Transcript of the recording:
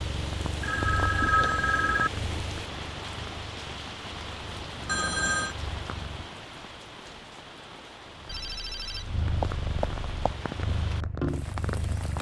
(no speech)